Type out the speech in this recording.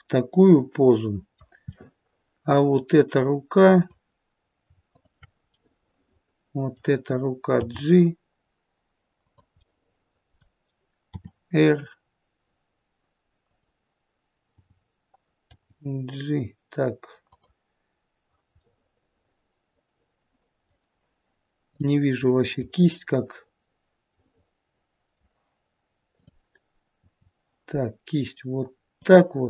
такую позу. А вот эта рука G, R, G, так, не вижу вообще кисть как. Так, кисть вот так вот.